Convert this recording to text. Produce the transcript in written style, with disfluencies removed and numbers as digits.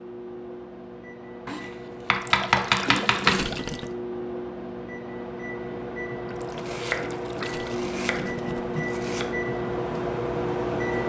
(no speech)